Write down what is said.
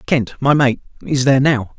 Kent, my mate, is there now.